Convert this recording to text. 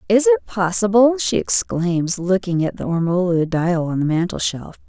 "Is it possible?" she exclaims, looking at the ormolu dial on the mantel shelf.